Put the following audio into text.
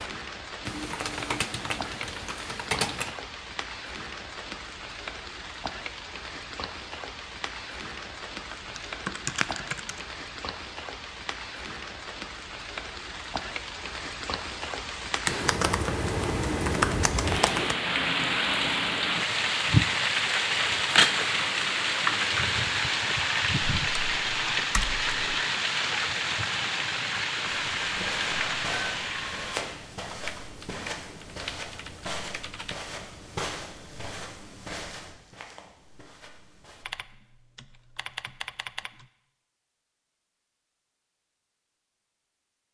(no speech)